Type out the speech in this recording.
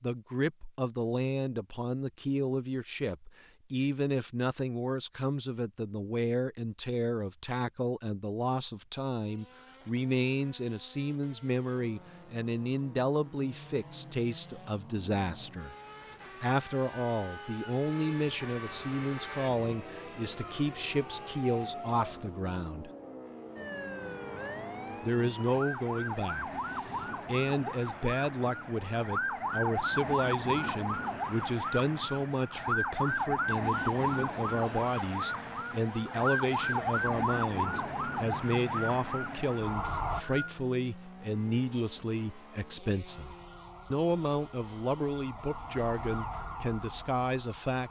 the grip of the land upon the keel of your ship, even if nothing worse comes of it than the wear and tear of tackle and the loss of time, remains in a seaman's memory and an indelibly fixed taste of disaster. After all, the only mission of a seaman's calling is to keep ships' keels off the ground. There is no going back. And as bad luck would have it, our civilization, which has done so much for the comfort and adornment of our bodies and the elevation of our minds, has made lawful killing frightfully and needlessly expensive. No amount of lubberly book jargon can disguise a fact